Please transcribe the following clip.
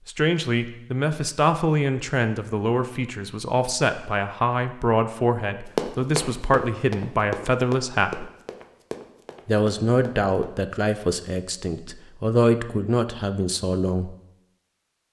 Strangely, the Mephistophelian trend of the lower features was offset by a high, broad forehead, though this was partly hidden by a featherless hat. There was no doubt that life was extinct, although it could not have been so long.